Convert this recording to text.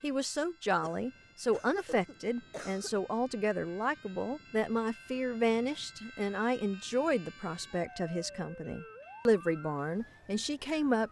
He was so jolly, so unaffected, and so altogether likable that my fear vanished, and I enjoyed the prospect of his company. Livery barn, and she came up